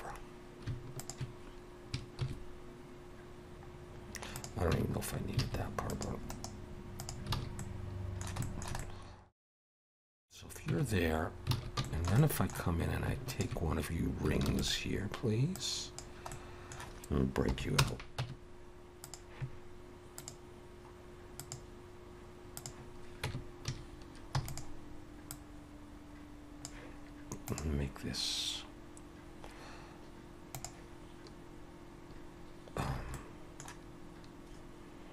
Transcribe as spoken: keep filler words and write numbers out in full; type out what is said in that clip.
I don't even know if I needed that part, but so if you're there, and then if I come in and I take one of you rings here, please, and break you out. And make this